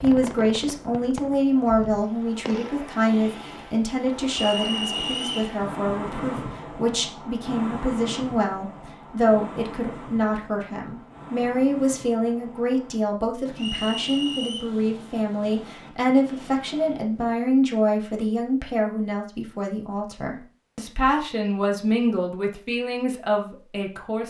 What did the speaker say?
He was gracious only to Lady Morville, whom he treated with kindness, intended to show that he was pleased with her for a reproof which became her position well, though it could not hurt him. Mary was feeling a great deal both of compassion for the bereaved family and of affectionate, admiring joy for the young pair who knelt before the altar. This passion was mingled with feelings of a coarse